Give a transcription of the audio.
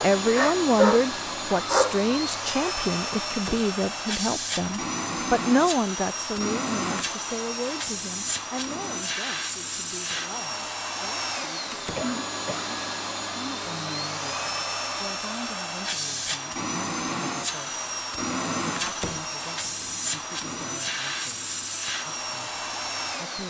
Everyone wondered what strange champion it could be that had helped them, but no one got so near him as to say a word to him, and no one guessed it could be the lad, Zaxby, who "Don't open here immediately. We are going to have interview with him, and I have to go in first. You will ask him together, and keep quiet afterwards." "Of course. Okay,